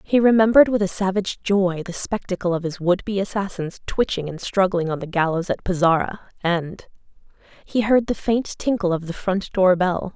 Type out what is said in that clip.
He remembered with a savage joy the spectacle of his would-be assassins twitching and struggling on the gallows at Pizarra, and he heard the faint tinkle of the front door bell.